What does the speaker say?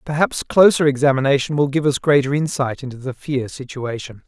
Perhaps closer examination will give us greater insight into the fear situation.